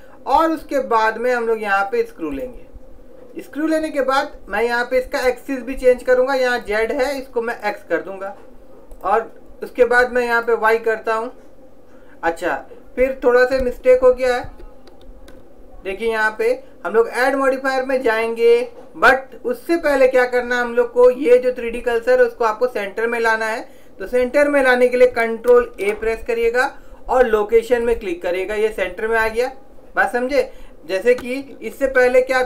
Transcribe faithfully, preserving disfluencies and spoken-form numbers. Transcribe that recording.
और उसके बाद में हम लोग यहाँ पे स्क्रू लेंगे। स्क्रू लेने के बाद मैं यहाँ पे इसका एक्सिस भी चेंज करूँगा। यहाँ जेड है, इसको मैं एक्स कर दूँगा और उसके बाद मैं यहाँ पे वाई करता हूँ। अच्छा, फिर थोड़ा सा मिस्टेक हो गया है। देखिए यहाँ पे हम लोग ऐड मॉडिफायर में जाएंगे, बट उससे पहले क्या करना है हम लोग को, ये जो थ्री डी कर्सर है उसको आपको सेंटर में लाना है। तो सेंटर में लाने के लिए कंट्रोल ए प्रेस करिएगा और लोकेशन में क्लिक करिएगा। ये सेंटर में आ गया, बात समझे। जैसे कि इससे पहले क्या